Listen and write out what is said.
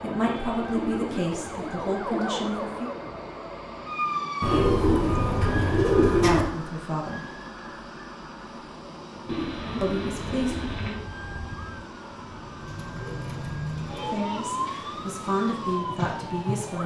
It might probably be the case that the whole commission for fear. Out with her father. But he was pleased. Ferris was fond of being thought to be useful.